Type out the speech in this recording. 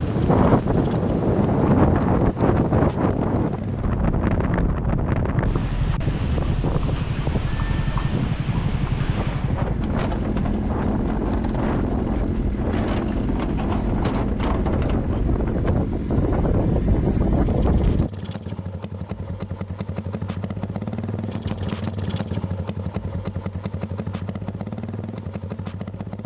(no speech)